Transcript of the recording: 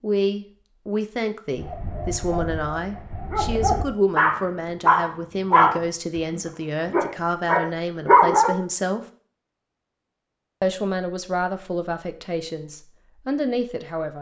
We thank thee, this woman and I. She is a good woman for a man to have with him when he goes to the ends of the earth to carve out a name and a place for himself." Her social manner was rather full of affectations. Underneath it, however,